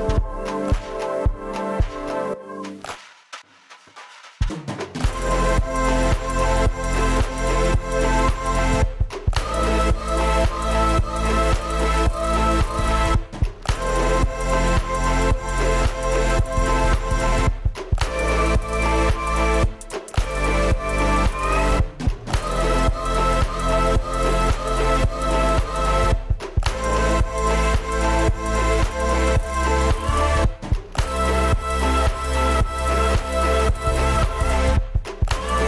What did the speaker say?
(no speech)